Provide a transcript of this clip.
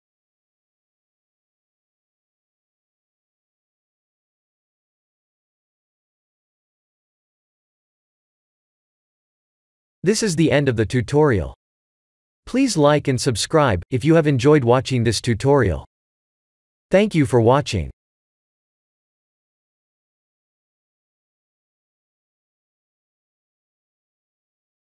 This is the end of the tutorial. Please like and subscribe if you have enjoyed watching this tutorial. Thank you for watching.